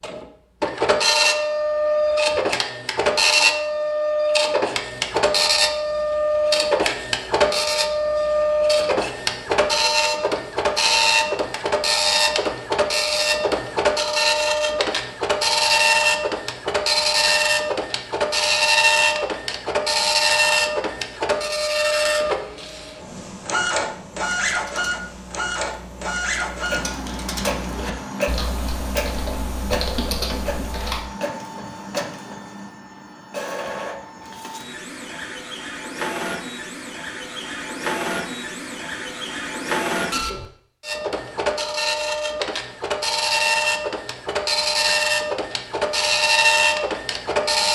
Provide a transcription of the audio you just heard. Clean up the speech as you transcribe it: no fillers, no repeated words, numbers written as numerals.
(no speech)